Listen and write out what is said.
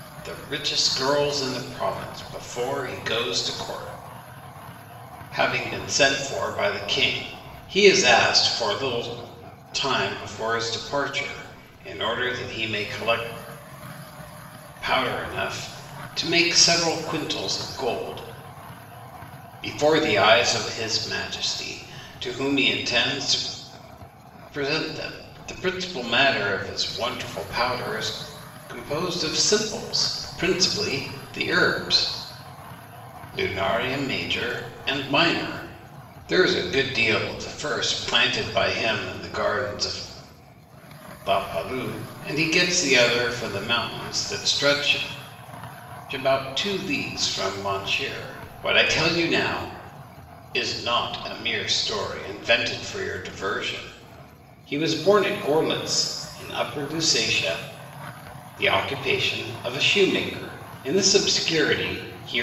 the richest girls in the province before he goes to court. Having been sent for by the king, he is asked for a little time before his departure in order that he may collect powder enough to make several quintals of gold before the eyes of his majesty, to whom he intends to present them. The principal matter of his wonderful powder is composed of simples, principally the herbs, Lunarium major and minor. There is a good deal of the first planted by him in the gardens of La Palud, and he gets the other from the mountains that stretch about 2 leagues from Monchier. What I tell you now is not a mere story invented for your diversion. He was born at Gorlitz in Upper Lusatia, the occupation of a shoemaker. In this obscurity